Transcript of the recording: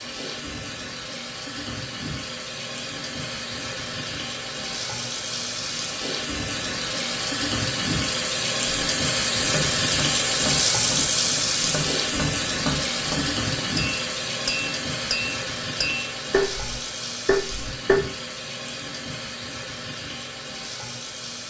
(no speech)